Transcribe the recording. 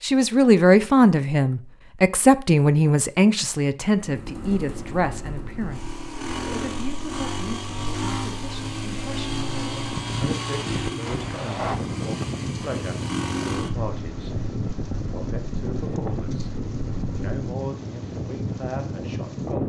She was really very fond of him, excepting when he was anxiously attentive to Edith's dress and appearance. With a beautiful pleasure to all parties. Object to the performance. No more than if the wing cloud and shot